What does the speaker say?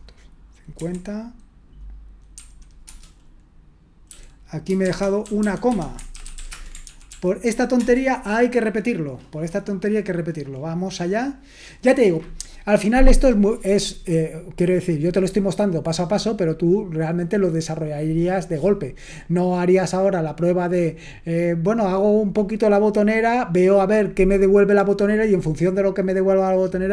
50. Aquí me he dejado una coma. Por esta tontería hay que repetirlo. Por esta tontería hay que repetirlo. Vamos allá. Ya te digo, al final esto quiero decir, yo te lo estoy mostrando paso a paso, pero tú realmente lo desarrollarías de golpe. No harías ahora la prueba de, bueno, hago un poquito la botonera, veo a ver qué me devuelve la botonera y en función de lo que me devuelva la botonera,